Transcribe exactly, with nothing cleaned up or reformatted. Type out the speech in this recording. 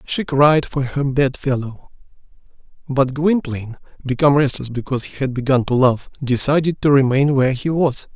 She cried for her bedfellow. But Gwynplaine, become restless because he had begun to laugh, decided to remain where he was.